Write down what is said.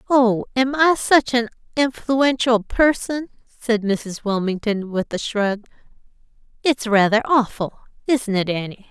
"Oh, am I such an influential person?" said Mrs. Wilmington with a shrug. "It's rather awful, isn't it, Annie?"